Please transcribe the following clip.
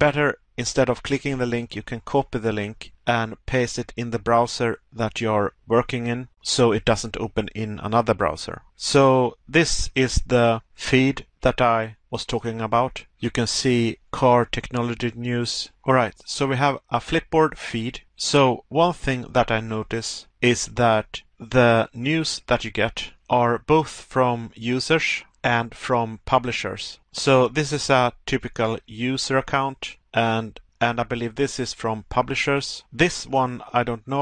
better, instead of clicking the link, you can copy the link and paste it in the browser that you're working in, so it doesn't open in another browser. So this is the feed that I was talking about. You can see car technology news. Alright, so we have a Flipboard feed. So one thing that I notice is that the news that you get are both from users and from publishers. So this is a typical user account, and I believe this is from publishers. This one I don't know